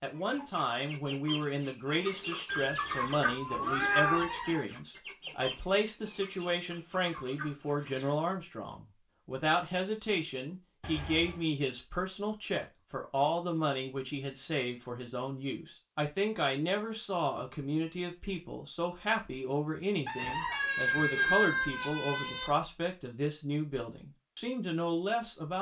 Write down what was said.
At one time, when we were in the greatest distress for money that we ever experienced, I placed the situation frankly before General Armstrong. Without hesitation, he gave me his personal check for all the money which he had saved for his own use. I think I never saw a community of people so happy over anything as were the colored people over the prospect of this new building. Seemed to know less about